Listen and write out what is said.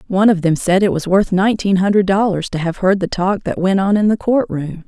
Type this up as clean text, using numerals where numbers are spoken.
One of them said it was worth $1,900 to have heard the talk that went on in the courtroom.